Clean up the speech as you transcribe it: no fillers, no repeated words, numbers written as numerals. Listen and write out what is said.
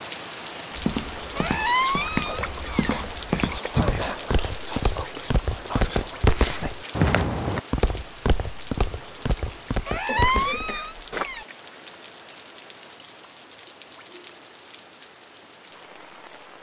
(no speech)